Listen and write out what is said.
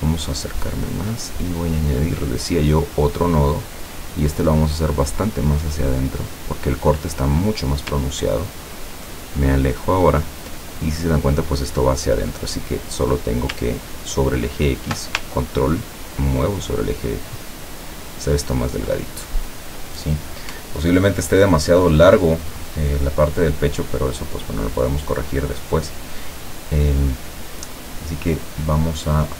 Vamos a acercarme más y voy a añadir, decía yo, otro nodo, y este lo vamos a hacer bastante más hacia adentro porque el corte está mucho más pronunciado. Me alejo ahora y si se dan cuenta, pues esto va hacia adentro, así que solo tengo que sobre el eje X, control, muevo sobre el eje X, hacer esto más delgadito, ¿sí? Posiblemente esté demasiado largo la parte del pecho, pero eso pues bueno, lo podemos corregir después. Así que vamos a